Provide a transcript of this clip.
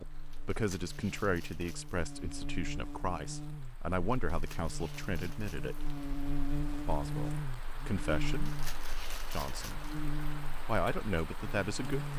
because it is contrary to the expressed institution of Christ, and I wonder how the Council of Trent admitted it. Boswell. Confession? Johnson. Why, I don't know but that is a good thing.